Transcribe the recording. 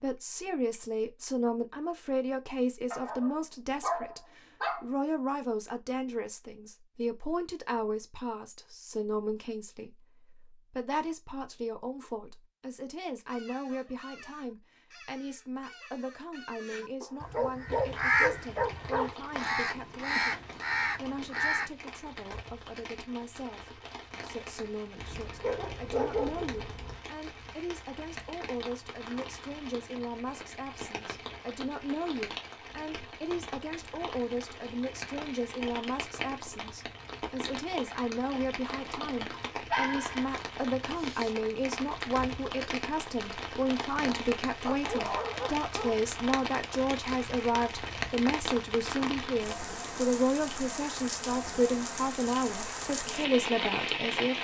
But seriously, Sir Norman, I'm afraid your case is of the most desperate. Royal rivals are dangerous things. The appointed hours passed, Sir Norman Kingsley. But that is partly your own fault. As it is, I know we're behind time, and the Count, is not one who is interested or inclined to be kept waiting. Then I should just take the trouble of editing it myself, said Sir Norman shortly. I do not know you, and it is against all orders to admit strangers in La Masque's absence. I do not know you, and it is against all orders to admit strangers in La Masque's absence. As it is, I know we are behind time, and the Count, is not one who is accustomed or inclined to be kept waiting. Doubtless, now that George has arrived, the message will soon be here, for the royal procession starts within half an hour. As careless about, as if